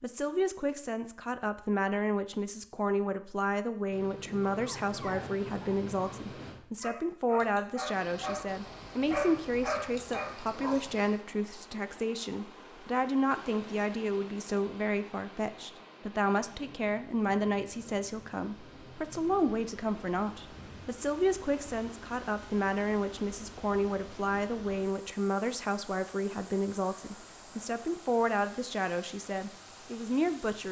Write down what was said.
But Sylvia's quick sense caught up the manner in which Mrs. Corney would apply the way in which her mother's housewifery had been exalted, and stepping forward out of the shadows, she said, "It may seem curious to trace the popular strand of truth to taxation, but I do not think the idea would be so very far-fetched. But thou must take care, and mind the nights he says he'll come, for it's a long way to come for nought." But Sylvia's quick sense caught up the manner in which Mrs. Corney would apply the way in which her mother's housewifery had been exalted, and stepping forward out of the shadows, she said, "It was mere butchery